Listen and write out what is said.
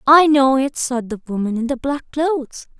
"I know it," said the woman in the black clothes.